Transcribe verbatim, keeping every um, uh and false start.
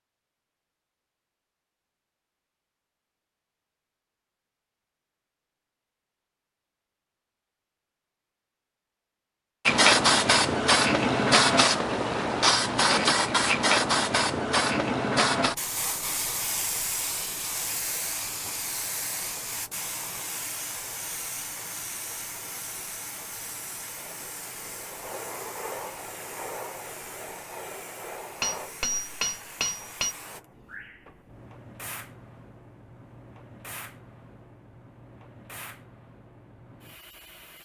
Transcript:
(no speech)